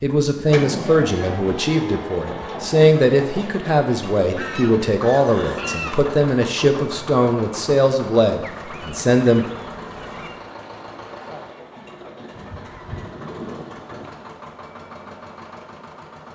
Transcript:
It was a famous clergyman who achieved it for him, saying that if he could have his way, he would take all the rats and put them in a ship of stone with sails of lead, and send them